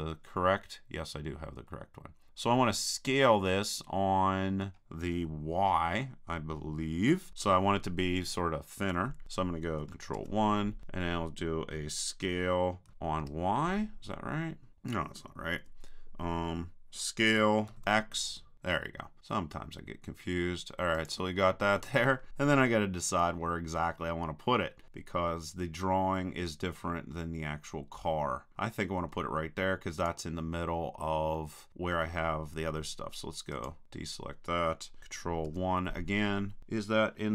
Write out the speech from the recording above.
the correct? Yes, I do have the correct one. So I want to scale this on the Y, I believe. So I want it to be sort of thinner. So I'm going to go Control 1, and I'll do a scale on Y. Is that right? No, that's not right. Scale X. There you go. Sometimes I get confused. All right, so we got that there. And then I got to decide where exactly I want to put it, because the drawing is different than the actual car. I think I want to put it right there because that's in the middle of where I have the other stuff. So let's go deselect that. Control 1 again. Is that in